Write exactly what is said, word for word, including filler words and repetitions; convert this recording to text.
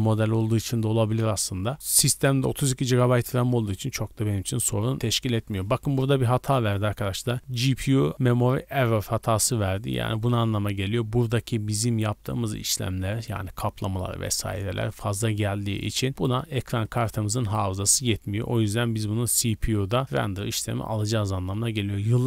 model olduğu için de olabilir aslında. Sistemde otuz iki gigabayt RAM olduğu için çok da benim için sorun teşkil etmiyor. Bakın burada bir hata verdi arkadaşlar. G P U memory error hatası verdi. Yani bu ne anlama geliyor? Buradaki bizim yaptığımız işlemler, yani kaplamalar vesaireler fazla geldiği için buna ekran kartımızın hafızası yetmiyor. O yüzden biz bunu C P U'da render işlemi alacağız anlamına geliyor. Yıllar